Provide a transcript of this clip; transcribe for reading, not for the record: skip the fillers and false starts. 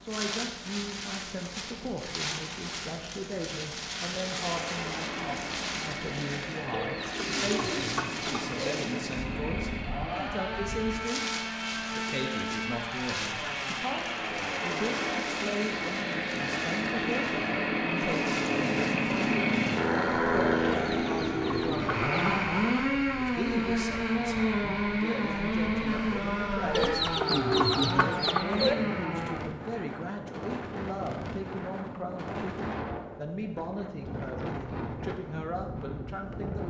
So I just use my sense of support in making flash the data and then passing that off after moving hard. This is evidence on the voice. At this instance, the cable is not working. The disc displays the same very gradually, love taking on the crown, then me bonneting her, tripping her up and trampling the